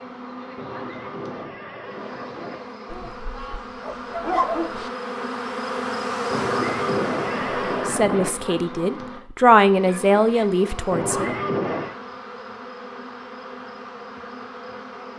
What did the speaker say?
said Miss Katydid, drawing an azalea leaf towards her.